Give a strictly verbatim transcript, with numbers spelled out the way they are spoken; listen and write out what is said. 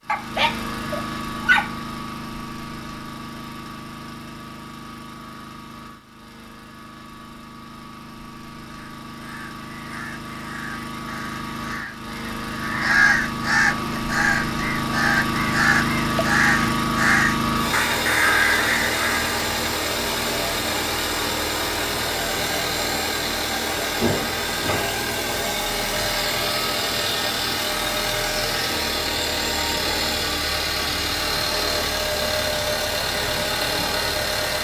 (no speech)